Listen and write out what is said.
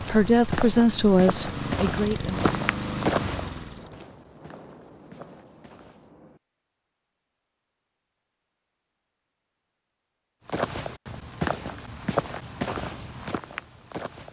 Her death presents to us a great